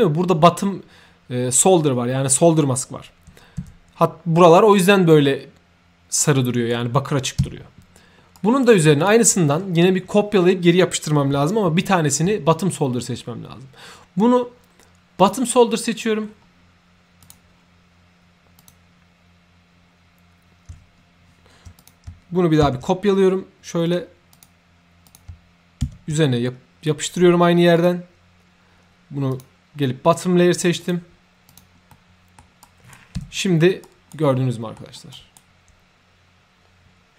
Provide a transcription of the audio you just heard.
Burada bottom solder var. Yani solder mask var. Buralar o yüzden böyle sarı duruyor. Yani bakır açık duruyor. Bunun da üzerine aynısından yine bir kopyalayıp geri yapıştırmam lazım ama bir tanesini bottom solder seçmem lazım. Bunu bottom solder seçiyorum. Bunu bir daha bir kopyalıyorum. Şöyle üzerine yapıştırıyorum aynı yerden. Bunu gelip bottom layer seçtim. Şimdi gördünüz mü arkadaşlar?